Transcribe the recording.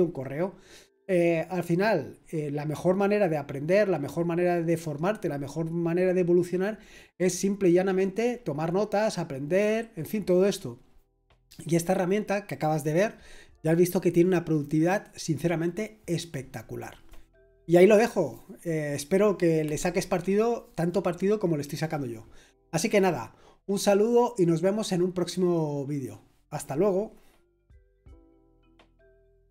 un correo. Al final, la mejor manera de aprender, la mejor manera de formarte, la mejor manera de evolucionar es simple y llanamente tomar notas, aprender, en fin, todo esto. Y esta herramienta que acabas de ver, ya has visto que tiene una productividad sinceramente espectacular. Y ahí lo dejo. Espero que le saques tanto partido como le estoy sacando yo. Así que nada, un saludo y nos vemos en un próximo vídeo. Hasta luego.